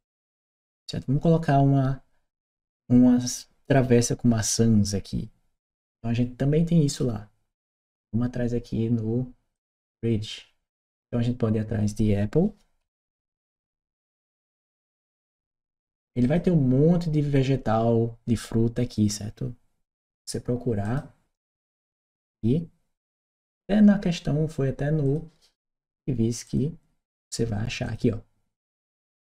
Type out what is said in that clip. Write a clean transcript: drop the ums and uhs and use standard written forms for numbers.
certo? Vamos colocar uma travessa com maçãs aqui. Então a gente também tem isso lá. Vamos atrás aqui no grid. Então a gente pode ir atrás de Apple. Ele vai ter um monte de vegetal, de fruta aqui, certo? Você procurar. E até na questão, foi até no que vi que você vai achar aqui, ó.